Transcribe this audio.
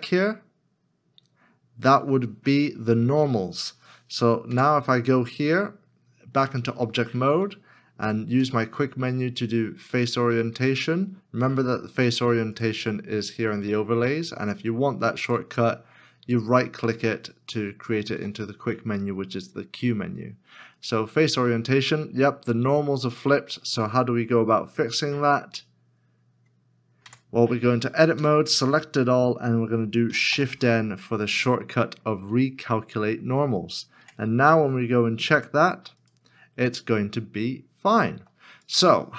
here, that would be the normals. So now if I go here, back into object mode, and use my quick menu to do face orientation, remember that the face orientation is here in the overlays, and if you want that shortcut, you right click it to create it into the quick menu, which is the Q menu. So face orientation, yep, the normals are flipped, so how do we go about fixing that? Well, we go into edit mode, select it all, and we're going to do Shift N for the shortcut of recalculate normals. And now when we go and check that, it's going to be fine. So